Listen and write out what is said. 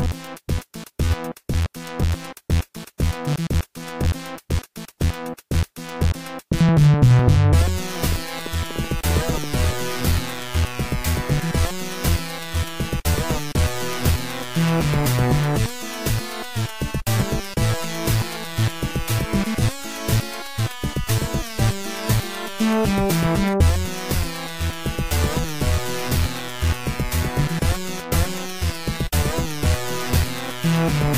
(no speech)